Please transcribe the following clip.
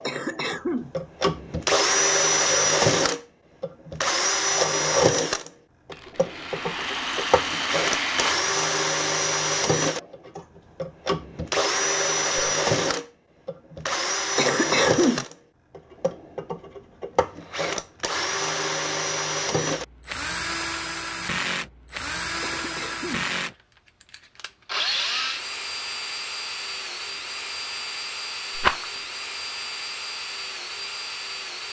(no speech)